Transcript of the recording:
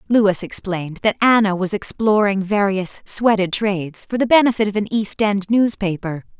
Lewis explained that Anna was exploring various sweated trades for the benefit of an East End newspaper.